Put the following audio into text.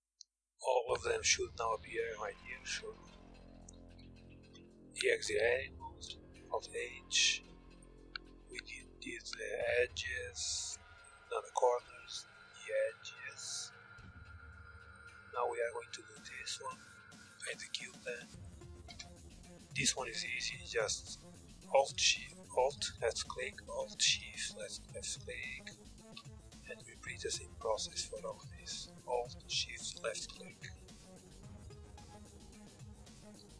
All of them should now appear right here, sure. exe animals, of age. We did the edges, not the corners, the edges. Now we are going to do this one, execute that. This one is easy, just Alt, let's click, Alt Shift, let's click, and repeat the same process for all of this. Alt Shift, left click.